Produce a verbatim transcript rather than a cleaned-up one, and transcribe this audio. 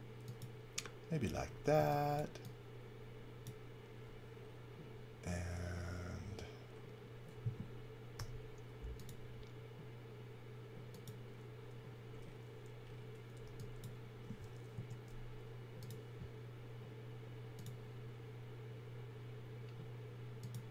Maybe like that. And